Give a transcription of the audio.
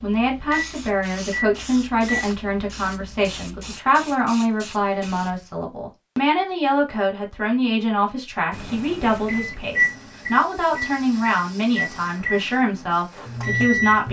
When they had passed the barrier, the coachman tried to enter into conversation, but the traveler only replied in monosyllables. The man in the yellow coat had thrown the agent off his track. He redoubled his pace, not without turning round many a time to assure himself that he was not